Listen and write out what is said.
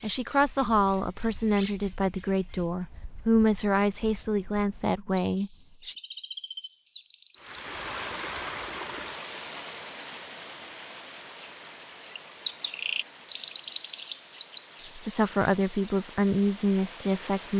As she crossed the hall, a person entered it by the great door, whom, as her eyes hastily glanced that way, to suffer other people's uneasiness to affect